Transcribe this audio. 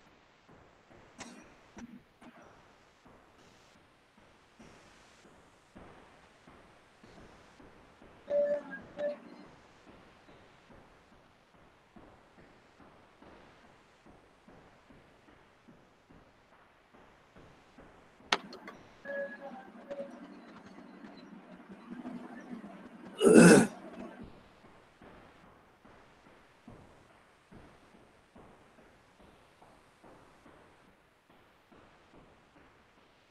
(no speech)